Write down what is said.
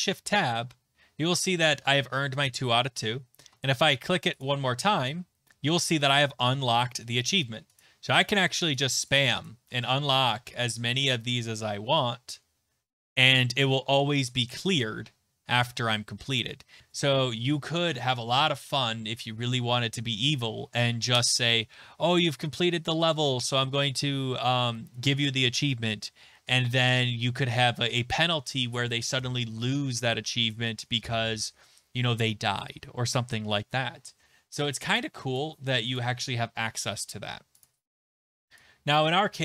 Shift-Tab, you will see that I have earned my 2 out of 2. And if I click it one more time, you'll see that I have unlocked the achievement. So I can actually just spam and unlock as many of these as I want, and it will always be cleared after I'm completed. So you could have a lot of fun if you really wanted to be evil and just say, oh, you've completed the level, so I'm going to give you the achievement. And then you could have a penalty where they suddenly lose that achievement because, you know, they died or something like that. So it's kind of cool that you actually have access to that. Now, in our case,